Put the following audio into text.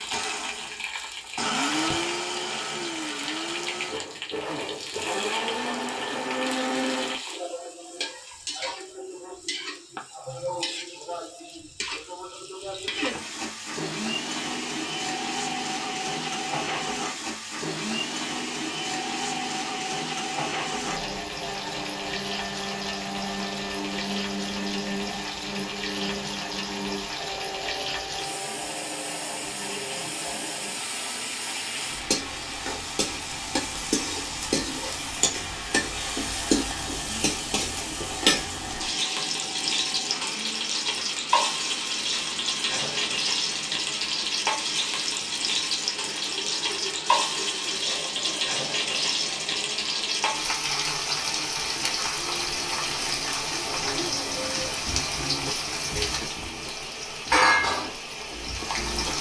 (no speech)